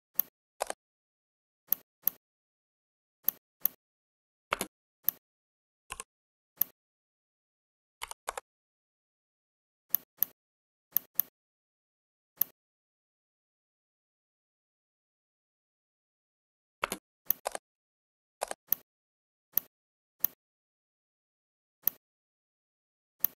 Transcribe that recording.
(no speech)